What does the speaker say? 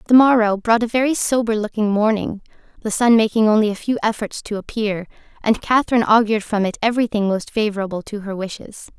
The morrow brought a very sober-looking morning, the sun making only a few efforts to appear, and Catherine augured from it everything most favorable to her wishes.